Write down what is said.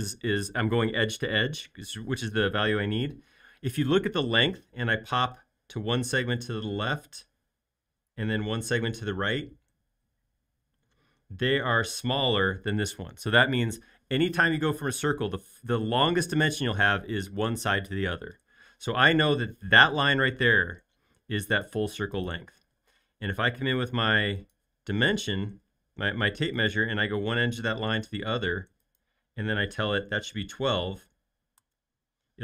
is I'm going edge to edge, which is the value I need. If you look at the length and I pop to one segment to the left and then one segment to the right, they are smaller than this one. So that means anytime you go from a circle, the longest dimension you'll have is one side to the other. So I know that that line right there is that full circle length. And if I come in with my dimension, my tape measure, and I go one edge of that line to the other, and then I tell it that should be 12,